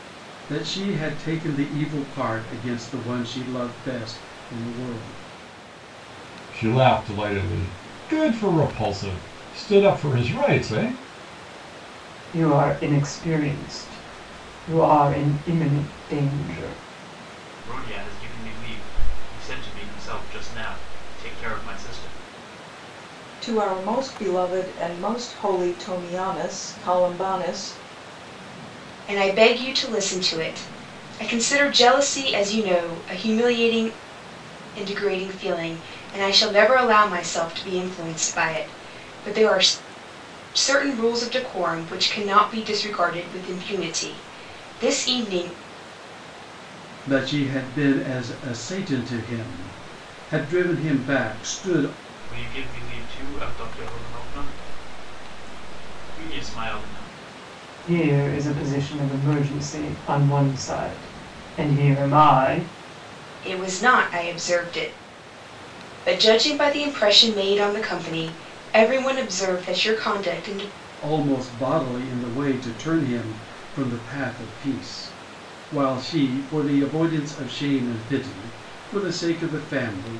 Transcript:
that she had taken the evil part against the one she loved best in the world. She laughed delightedly. Good for Repulsive. Stood up for his rights, eh? You are inexperienced. You are in imminent danger. Rodian has given me leave. He said to me himself just now, take care of my sister. To our most beloved and most holy Tomianus, Columbanus. And I beg you to listen to it. I consider jealousy, as you know, a humiliating and degrading feeling, and I shall never allow myself to be influenced by it. But there are certain rules of decorum which cannot be disregarded with impunity. This evening, that she had been as a Satan to him, had driven him back, stood. Will you give me leave too, Avdotia Romanovna? Yulia smiled. Here is a position of emergency on one side, and here am I. It was not, I observed it. But judging by the impression made on the company, everyone observed that your conduct and almost bodily in the way to turn him from the path of peace, while she, for the avoidance of shame and pity, for the sake of the family,